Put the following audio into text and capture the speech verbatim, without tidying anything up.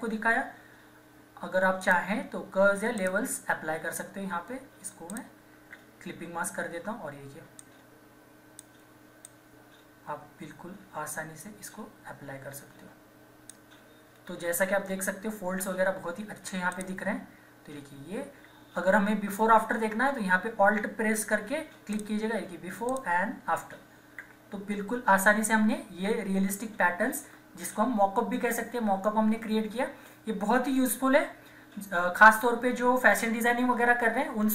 को दिखाया। अगर आप चाहें तो कर्व्स या लेवल्स अप्लाई कर सकते हैं। यहाँ पे इसको मैं क्लिपिंग मास्क कर देता हूँ और ये देखिए आप बिल्कुल आसानी से इसको अप्लाई कर सकते हो। तो जैसा कि आप देख सकते हो फोल्ड्स वगैरह बहुत ही अच्छे यहाँ पे दिख रहे हैं। तो देखिए ये अगर हमें बिफोर आफ्टर देखना है तो यहाँ पे ऑल्ट प्रेस करके क्लिक कीजिएगा, देखिए बिफोर एंड आफ्टर। तो बिल्कुल आसानी से हमने ये रियलिस्टिक पैटर्न्स, जिसको हम मॉकअप भी कह सकते हैं, मॉकअप हमने क्रिएट किया। ये बहुत ही यूजफुल है, खासतौर पे जो फैशन डिजाइनिंग वगैरह कर रहे हैं उन